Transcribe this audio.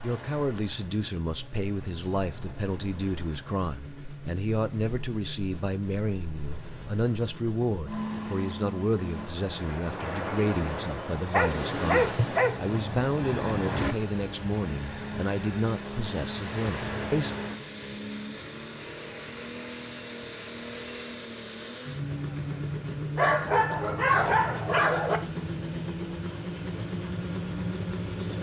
Your cowardly seducer must pay with his life the penalty due to his crime, and he ought never to receive by marrying you an unjust reward, for he is not worthy of possessing you after degrading himself by the vilest crime. I was bound in honor to pay the next morning, and I did not possess a groat.